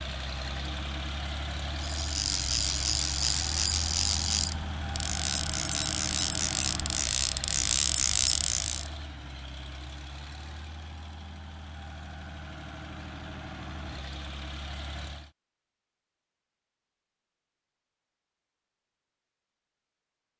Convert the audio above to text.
(no speech)